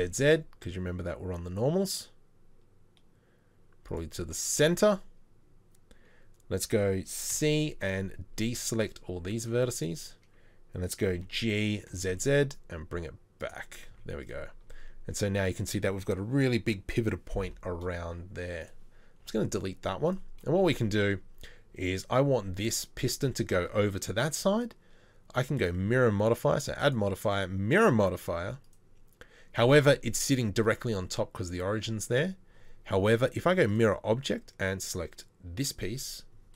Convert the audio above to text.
Z, because you remember that we're on the normals. Probably to the center. Let's go C and deselect all these vertices. And let's go G, ZZ and bring it back. There we go. And so now you can see that we've got a really big pivotal point around there. I'm just going to delete that one. And what we can do is I want this piston to go over to that side. I can go mirror modifier, so add modifier, mirror modifier. However, it's sitting directly on top because the origin's there. However, if I go mirror object and select this piece,